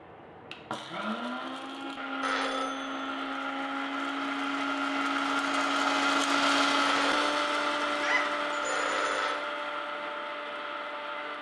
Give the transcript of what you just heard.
(no speech)